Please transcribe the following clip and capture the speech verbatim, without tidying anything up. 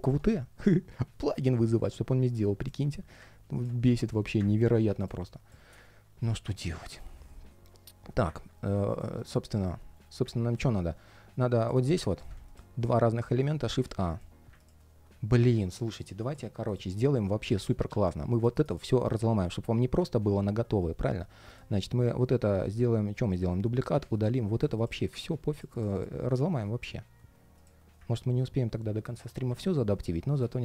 КВТ. Плагин вызывать, чтобы он мне сделал, прикиньте. Бесит вообще невероятно просто. Ну что делать? Так, э, собственно, собственно, нам что надо? Надо вот здесь вот два разных элемента, Shift-A. Блин, слушайте, давайте, короче, сделаем вообще супер классно. Мы вот это все разломаем, чтобы вам не просто было на готовое, правильно? Значит, мы вот это сделаем, что мы сделаем? Дубликат, удалим, вот это вообще все, пофиг, разломаем вообще. Может, мы не успеем тогда до конца стрима все заадаптивить, но зато не